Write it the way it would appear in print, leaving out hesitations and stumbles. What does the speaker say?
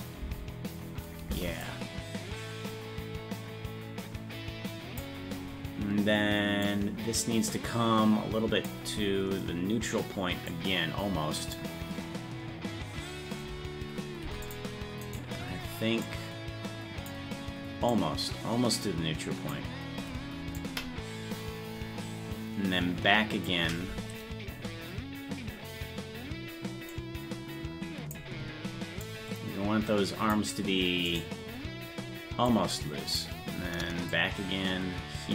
Yeah. And then this needs to come a little bit to the neutral point again, almost. I think almost to the neutral point. And then back again. We want those arms to be almost loose. And then back again.